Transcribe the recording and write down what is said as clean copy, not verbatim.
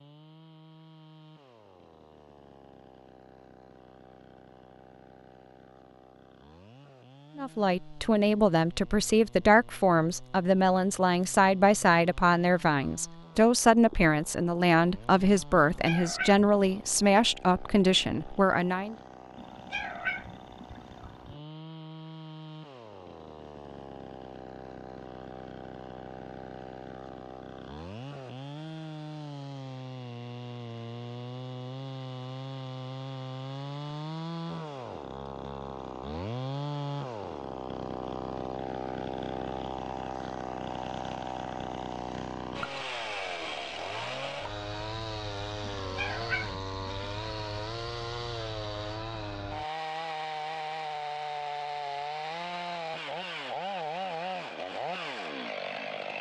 Enough light to enable them to perceive the dark forms of the melons lying side by side upon their vines. Joe's sudden appearance in the land of his birth and his generally smashed-up condition were a 9.